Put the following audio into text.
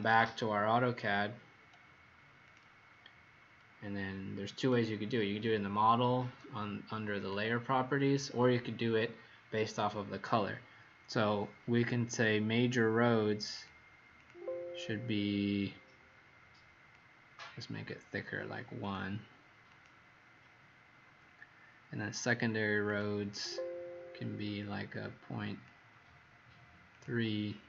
back to our AutoCAD. And then there's two ways you could do it. You could do it in the model under the layer properties, or you could do it based off of the color. So we can say major roads should be, let's make it thicker, like 1. And then secondary roads can be like a 0.3